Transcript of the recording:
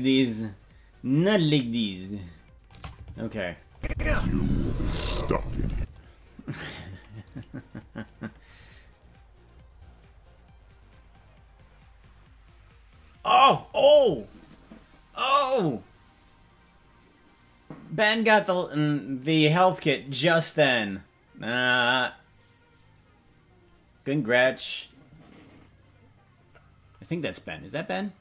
these. Not like these. Okay. Stop it. Oh! Ben got the health kit just then. Congrats. I think that's Ben. Is that Ben?